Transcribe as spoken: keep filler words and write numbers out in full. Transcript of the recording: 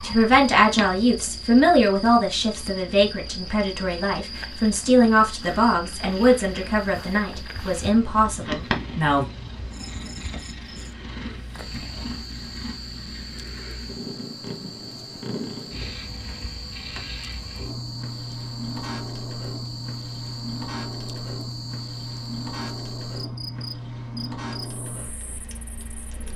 To prevent agile youths, familiar with all the shifts of a vagrant and predatory life, from stealing off to the bogs and woods under cover of the night was impossible. Now,